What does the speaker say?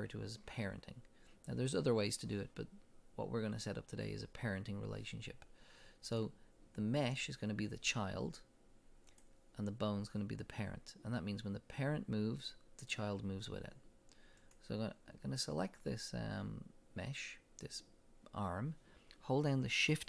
to as parenting. Now there's other ways to do it, but what we're going to set up today is a parenting relationship. So the mesh is going to be the child and the bone is going to be the parent, and that means when the parent moves, the child moves with it. So I'm going to select this mesh, this arm, hold down the shift